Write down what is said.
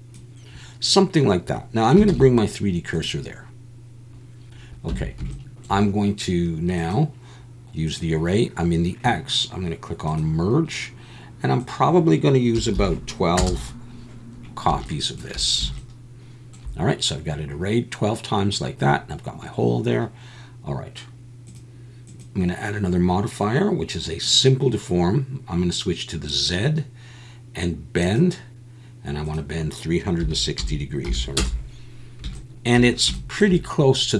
Something like that. Now I'm going to bring my 3D cursor there. Okay, I'm going to now use the array. I'm in the X. I'm going to click on merge, and I'm probably going to use about 12 copies of this. All right, so I've got it arrayed 12 times like that, and I've got my hole there. All right, I'm going to add another modifier, which is a simple deform. I'm going to switch to the Z and bend, and I want to bend 360 degrees. And it's pretty close to